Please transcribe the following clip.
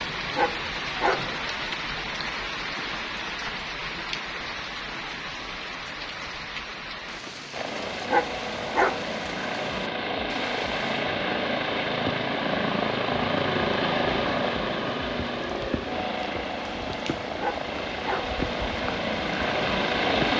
(no speech)